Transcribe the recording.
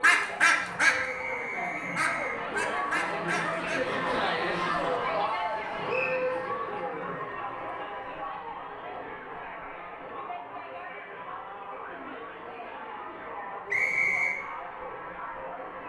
(no speech)